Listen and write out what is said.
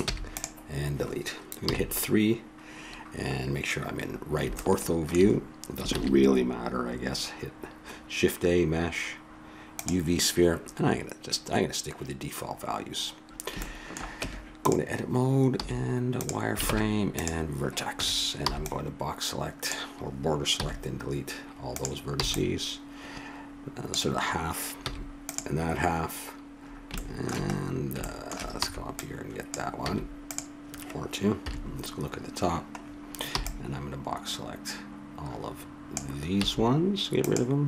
and delete. I'm gonna hit 3 and make sure I'm in right ortho view. It doesn't really matter, I guess. Hit Shift A, mesh, UV sphere, and I'm gonna stick with the default values. Go into edit mode and wireframe and vertex, and I'm going to box select or border select and delete all those vertices. Sort of half and that half, and let's go up here and get that one or two. Let's go look at the top, and I'm going to box select all of these ones, get rid of them.